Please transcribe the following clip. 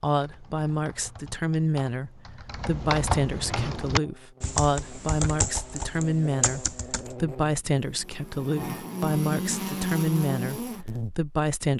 Awed by Mark's determined manner, the bystanders kept aloof. Awed by Mark's determined manner, the bystanders kept aloof. By Mark's determined manner, the bystanders